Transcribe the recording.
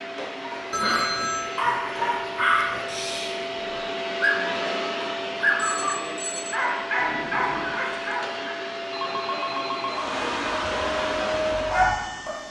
(no speech)